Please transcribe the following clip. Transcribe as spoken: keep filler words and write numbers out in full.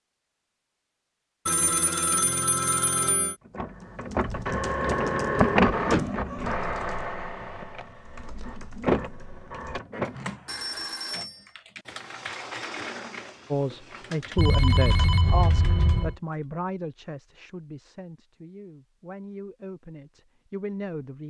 I too am dead. Asked, but my bridal chest should be sent to you. When you open it, you will know the reason.